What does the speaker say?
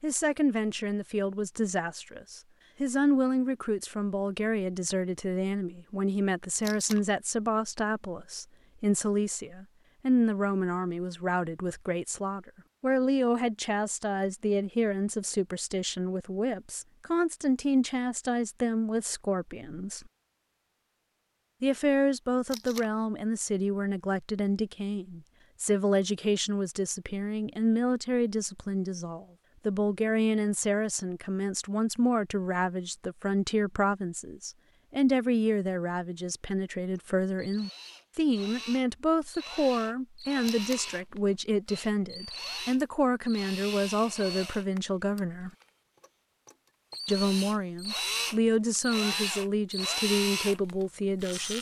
His second venture in the field was disastrous. His unwilling recruits from Bulgaria deserted to the enemy when he met the Saracens at Sebastopolis in Cilicia, and the Roman army was routed with great slaughter. Where Leo had chastised the adherents of superstition with whips, Constantine chastised them with scorpions. The affairs both of the realm and the city were neglected and decaying. Civil education was disappearing, and military discipline dissolved. The Bulgarian and Saracen commenced once more to ravage the frontier provinces, and every year their ravages penetrated further in. Theme meant both the corps and the district which it defended, and the corps commander was also the provincial governor. Of Amorium, Leo disowned his allegiance to the incapable Theodosius